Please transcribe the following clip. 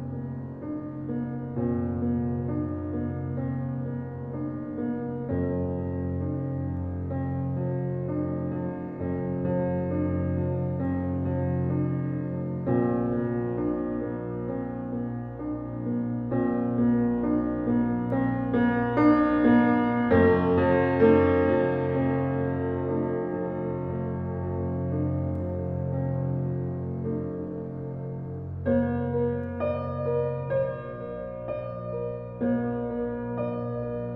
(no speech)